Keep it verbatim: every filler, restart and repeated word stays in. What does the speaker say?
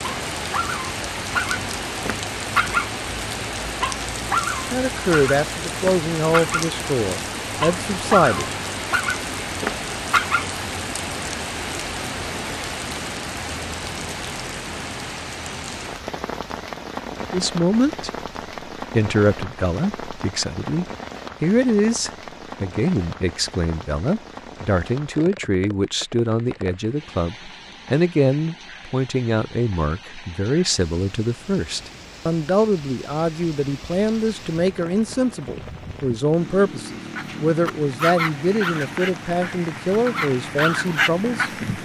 That occurred after the closing hole for the store had subsided. This moment, interrupted Bella excitedly. Here it is, again, exclaimed Bella, darting to a tree which stood on the edge of the club, and again pointing out a mark very similar to the first. Undoubtedly argued that he planned this to make her insensible for his own purposes, whether it was that he did it in a fit of passion to kill her for his fancied troubles,